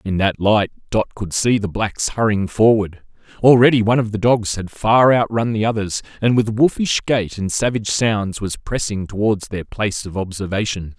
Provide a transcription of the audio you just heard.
In that light, Dot could see the blacks hurrying forward. Already one of the dogs had far outrun the others, and with wolfish gait and savage sounds was pressing towards their place of observation.